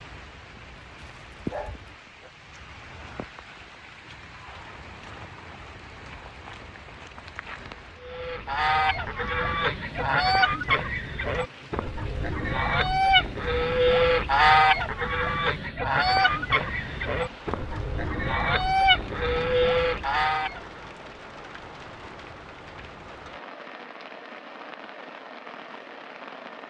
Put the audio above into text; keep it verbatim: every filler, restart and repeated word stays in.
(no speech)